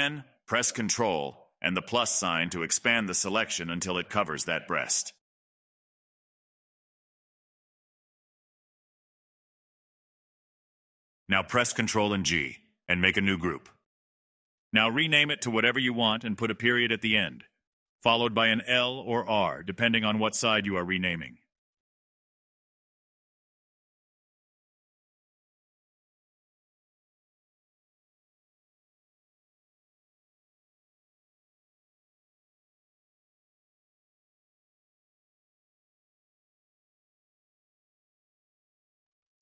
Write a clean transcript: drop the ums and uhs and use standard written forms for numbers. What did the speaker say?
Then, press Ctrl and the plus sign to expand the selection until it covers that breast. Now press Ctrl and G and make a new group. Now rename it to whatever you want and put a period at the end, followed by an L or R, depending on what side you are renaming.